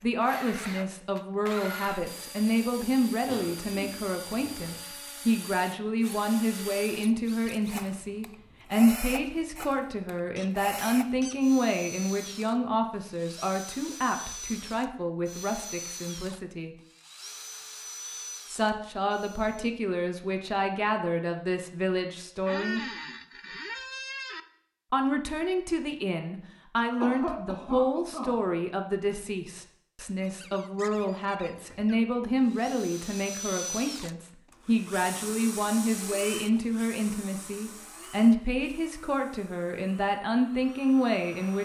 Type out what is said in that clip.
The artlessness of rural habits enabled him readily to make her acquaintance. He gradually won his way into her intimacy, and paid his court to her in that unthinking way in which young officers are too apt to trifle with rustic simplicity. Such are the particulars which I gathered of this village story. On returning to the inn, I learned the whole story of the deceased. Of rural habits enabled him readily to make her acquaintance. He gradually won his way into her intimacy, and paid his court to her in that unthinking way in which